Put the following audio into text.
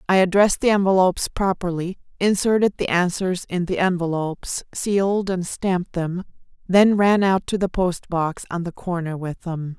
I addressed the envelopes properly, inserted the answers in the envelopes, sealed and stamped them, then ran out to the post box on the corner with them.